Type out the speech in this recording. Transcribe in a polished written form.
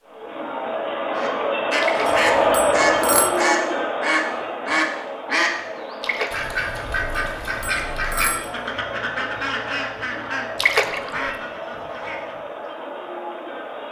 (no speech)